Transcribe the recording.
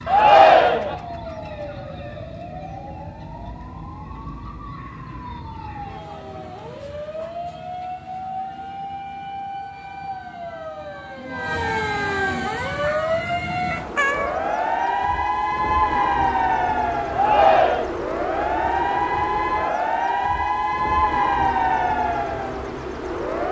(no speech)